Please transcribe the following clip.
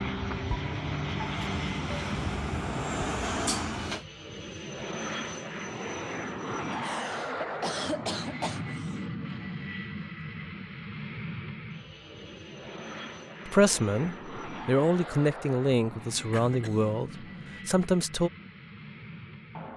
Pressmen, their only connecting link with the surrounding world, sometimes told